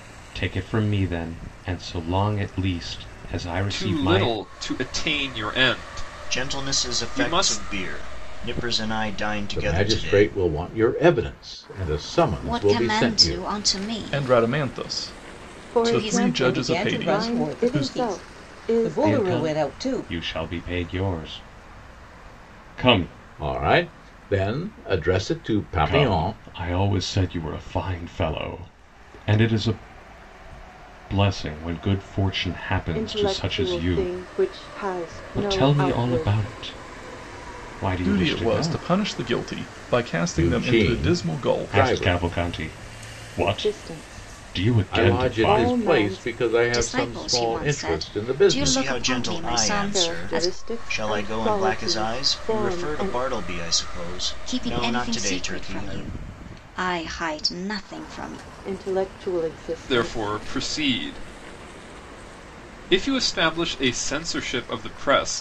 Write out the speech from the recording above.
Take it from me then, and so long at least as I receive my... Too little to attain your end. Gentleness is effects of beer. Nippers and I dine together today. The magistrate will want your evidence, and a summons will be sent you. Unto me? And Rhadamanthus, to the 3 judges of Hades. The Boolaroo went out too. You shall be paid yours. Come. All right. Then address it to Papillon. I always said you were a fine fellow, and it is a blessing when good fortune happens to such as you. But tell me all about it. Why do you wish to was to punish the guilty by casting them into the dismal gulf. Asked Cavalcanti. What? Do you again I lodge at this place because I have some small interest in the business. See how gentle I am, sir. Shall I go and black his eyes? You refer to Bartleby, I suppose. No, not today, Turkey. I hide nothing from you. Intellectual existence. Therefore, proceed. If you establish a censorship of the press